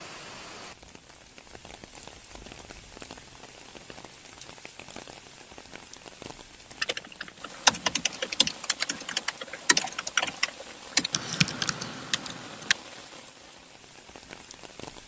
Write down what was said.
(no speech)